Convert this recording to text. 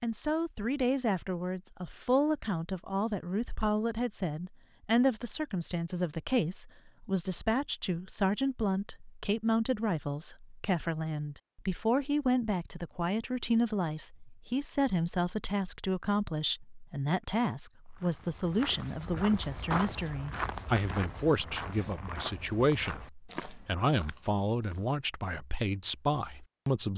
And so 3 days afterwards a full account of all that Ruth Powlett had said, and of the circumstances of the case, was dispatched to Sergeant Blunt, Cape Mounted Rifles, Kaffir Land. Before he went back to the quiet routine of life he set himself a task to accomplish, and that task was the solution of the Winchester mystery. I have been forced to give up my situation, and I am followed and watched by a paid spy. Moments of